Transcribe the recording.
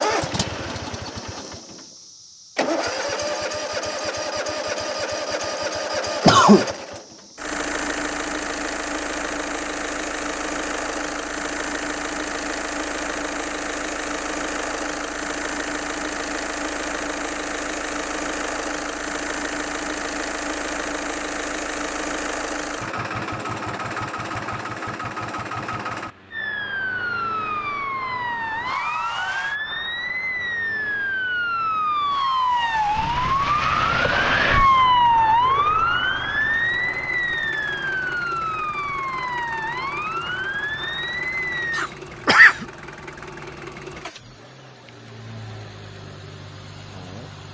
(no speech)